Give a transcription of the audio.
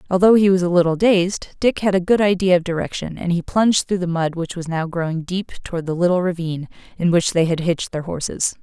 Although he was a little dazed, Dick had a good idea of direction, and he plunged through the mud which was now growing deep toward the little ravine in which they had hitched their horses.